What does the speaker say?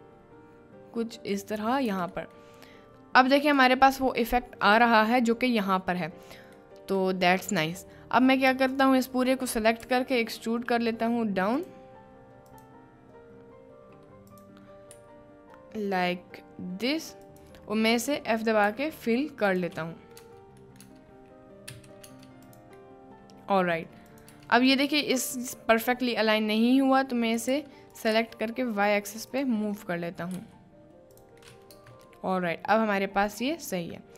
कुछ इस तरह यहाँ पर। अब देखिए हमारे पास वो इफ़ेक्ट आ रहा है जो कि यहाँ पर है, तो दैट्स नाइस। अब मैं क्या करता हूँ, इस पूरे को सेलेक्ट करके एक्सट्रूड कर लेता हूँ डाउन लाइक दिस, और मैं इसे F दबा के फिल कर लेता हूँ। ऑलराइट, अब ये देखिए इस परफेक्टली अलाइन नहीं हुआ, तो मैं इसे सेलेक्ट करके Y एक्सिस पे मूव कर लेता हूँ। ऑलराइट, अब हमारे पास ये सही है।